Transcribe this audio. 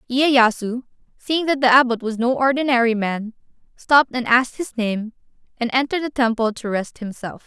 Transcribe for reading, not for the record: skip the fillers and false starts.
Ieyasu, seeing that the abbot was no ordinary man, stopped and asked his name, and entered the temple to rest himself.